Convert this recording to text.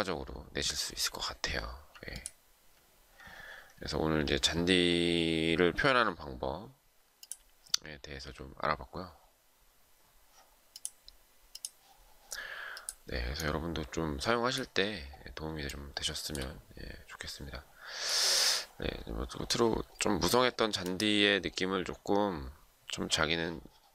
효과적으로 내실 수 있을 것 같아요. 예. 그래서 오늘 이제 잔디를 표현하는 방법에 대해서 좀 알아봤고요. 네, 그래서 여러분도 좀 사용하실 때 도움이 좀 되셨으면 좋겠습니다. 네, 뭐 끝으로 좀 무성했던 잔디의 느낌을 조금 좀 자기는